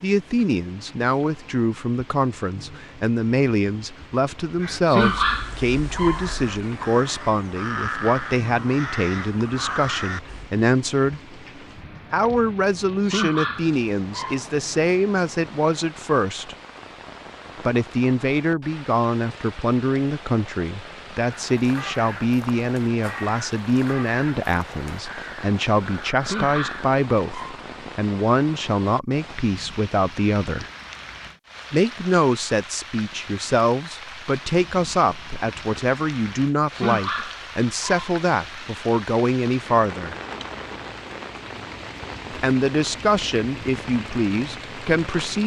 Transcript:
The Athenians now withdrew from the conference, and the Melians, left to themselves, came to a decision corresponding with what they had maintained in the discussion, and answered, "Our resolution, Athenians, is the same as it was at first. But if the invader be gone after plundering the country, that city shall be the enemy of Lacedaemon and Athens, and shall be chastised by both, and one shall not make peace without the other. Make no set speech yourselves, but take us up at whatever you do not like, and settle that before going any farther. And the discussion, if you please, can proceed